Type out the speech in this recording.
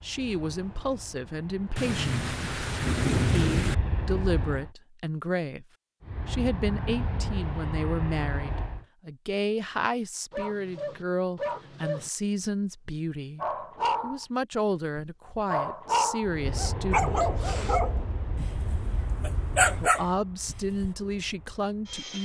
She was impulsive and impatient, he deliberate and grave. She had been 18 when they were married, a gay, high-spirited girl and the season's beauty. He was much older and a quiet, serious student. How obstinately she clung to